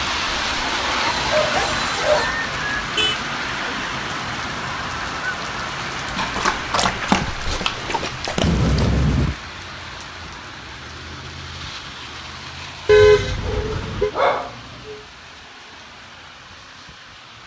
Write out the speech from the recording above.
(no speech)